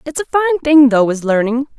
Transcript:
It's a fine thing, though, is learning.